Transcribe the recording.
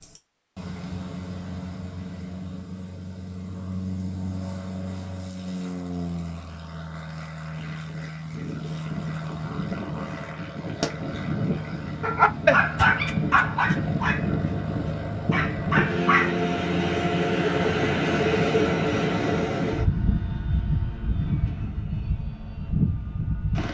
(no speech)